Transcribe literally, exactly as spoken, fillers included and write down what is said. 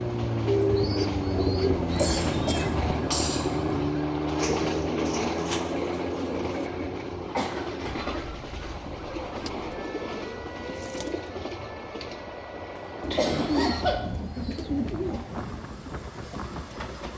(no speech)